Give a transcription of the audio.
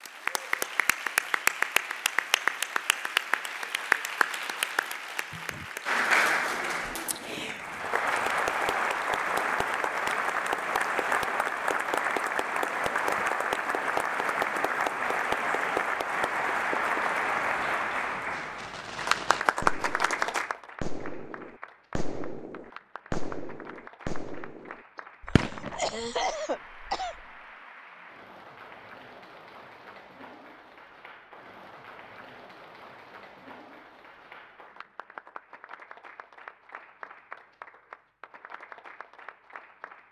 (no speech)